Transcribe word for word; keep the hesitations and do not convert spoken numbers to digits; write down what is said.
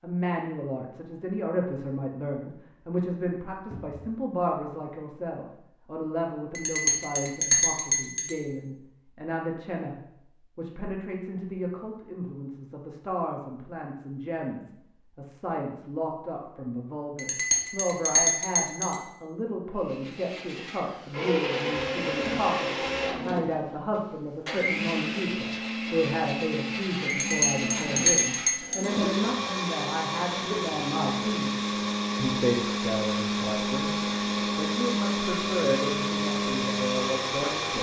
a manual art, such as any artificer might learn, and which has been practiced by simple barbers like yourself, on a level with the noble science of Hippocrates, Galen, and Avicenna, which penetrates into the occult influences of the stars and plants and gems, a science locked up from the vulgar. Moreover, I have had not a little pulling to get through the cups and rules into the coffin, to find out the husband of a certain Montesa, who had had a fatal season before I was turned in, and if it had not been that I had to live on my feet. You face down and but you much prefer everything to be the what's going